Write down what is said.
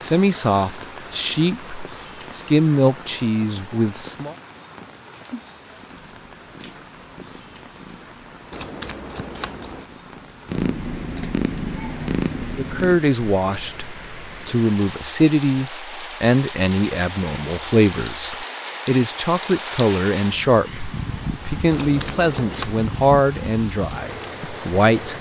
Semi-soft sheep skim milk cheese with small... The curd is washed to remove acidity and any abnormal flavors. It is chocolate color and sharp, piquantly pleasant when hard and dry. White